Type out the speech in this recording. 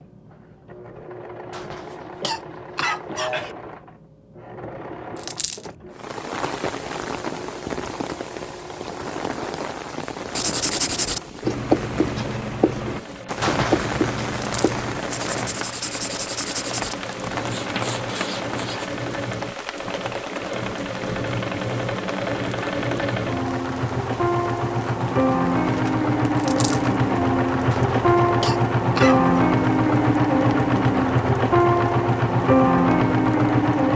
(no speech)